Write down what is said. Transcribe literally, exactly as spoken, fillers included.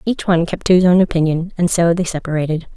Each one kept to his own opinion, and so they separated.